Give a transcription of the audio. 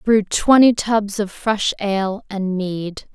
brewed 20 tubs of fresh ale and mead.